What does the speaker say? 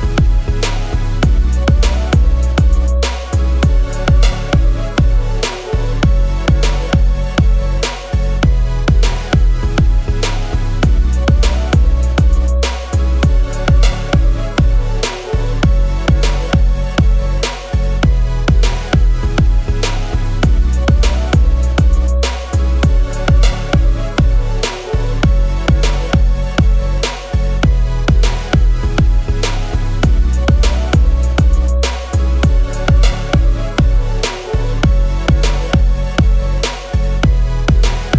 (no speech)